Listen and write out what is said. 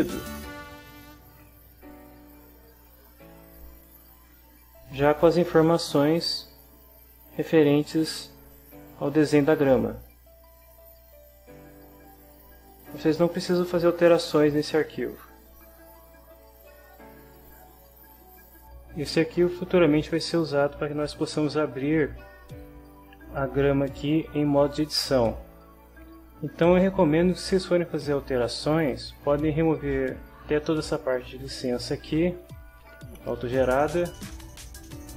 já com as informações referentes ao desenho da grama. Vocês não precisam fazer alterações nesse arquivo. Esse arquivo futuramente vai ser usado para que nós possamos abrir a grama aqui em modo de edição. Então eu recomendo que se vocês forem fazer alterações, podem remover até toda essa parte de licença aqui, autogerada,